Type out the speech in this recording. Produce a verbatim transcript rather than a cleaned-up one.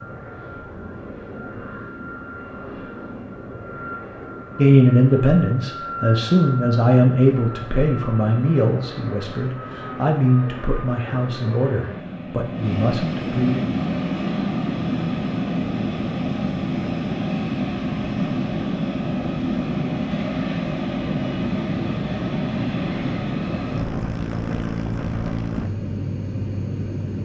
Gain an independence as soon as I am able to pay for my meals, he whispered. I mean to put my house in order, but you mustn't be...